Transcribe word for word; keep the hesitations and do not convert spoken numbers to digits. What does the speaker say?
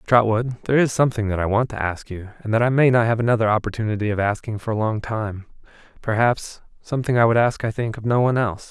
Trotwood, there is something that I want to ask you, and that I may not have another opportunity of asking for a long time. Perhaps something I would ask, I think, of no one else.